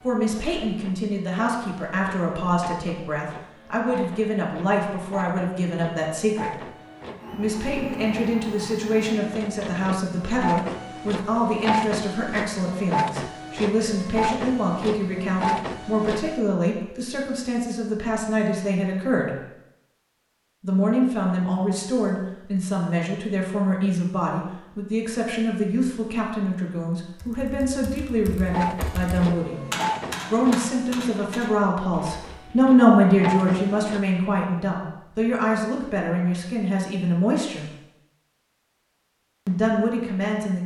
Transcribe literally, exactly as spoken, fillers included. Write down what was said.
For Miss Peyton, continued the housekeeper after a pause to take breath, I would have given up life before I would have given up that secret. Miss Peyton entered into the situation of things at the house of the peddler with all the interest of her excellent feelings. She listened patiently while Katie recounted, more particularly, the circumstances of the past night as they had occurred. The morning found them all restored, in some measure, to their former ease of body, with the exception of the youthful captain of dragoons, who had been so deeply regretted by Dunwoody. Growing symptoms of a febrile pulse. No, no, my dear George, you must remain quiet and dumb, though your eyes look better and your skin has even a moisture. Dunwoody commands in the